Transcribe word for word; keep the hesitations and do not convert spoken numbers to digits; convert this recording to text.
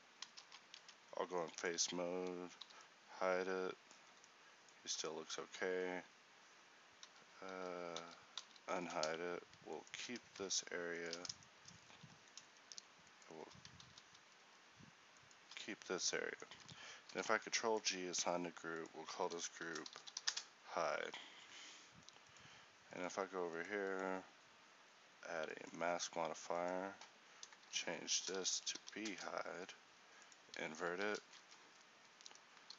I'll go in face mode, hide it. He still looks okay. Uh, unhide it. We'll keep this area. We'll keep this area. And if I control G, assign a group, we'll call this group hide. And if I go over here, add a mask modifier, change this to be hide, invert it,